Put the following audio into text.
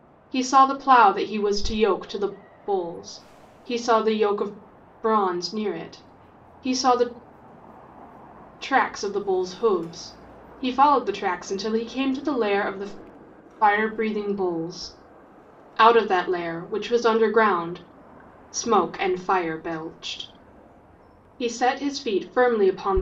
He saw the plough that he was to yoke to the bulls. He saw the yoke of bronze near it. He saw the tracks of the bulls' hooves. He followed the tracks until he came to the lair of the fire-breathing bulls. Out of that lair, which was underground, smoke and fire belched. He set his feet firmly upon